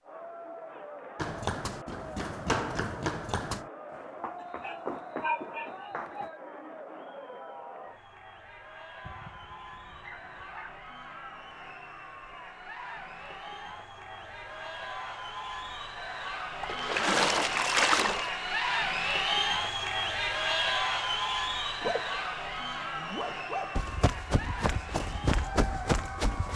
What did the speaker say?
(no speech)